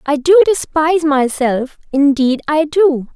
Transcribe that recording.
I do despise myself, indeed I do.